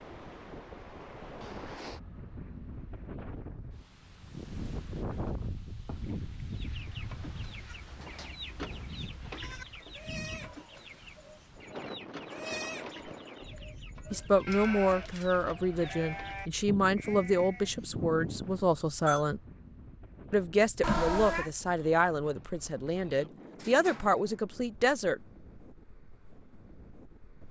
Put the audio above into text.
He spoke no more to her of religion, and she, mindful of the old bishop's words, was also silent. I would have guessed it from the look at the side of the island where the prince had landed. The other part was a complete desert.